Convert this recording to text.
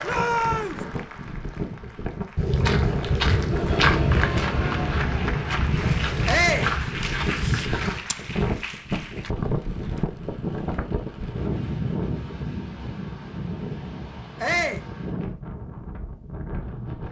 Hey!